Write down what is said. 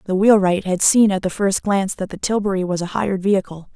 The wheelwright had seen at the first glance that the Tilbury was a hired vehicle.